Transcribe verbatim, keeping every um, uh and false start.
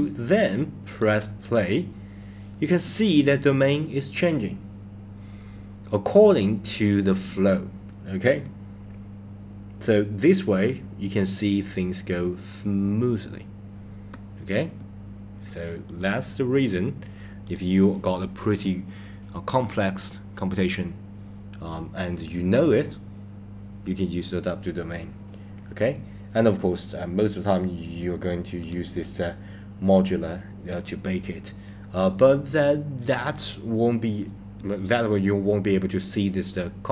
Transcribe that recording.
Then press play. You can see that domain is changing according to the flow. Okay, so this way you can see things go smoothly. Okay, so that's the reason if you got a pretty uh, complex computation um, and you know it, you can use the adaptive domain. Okay, and of course uh, most of the time you're going to use this uh, modular uh, to bake it, uh, but that that won't be that way you won't be able to see this uh,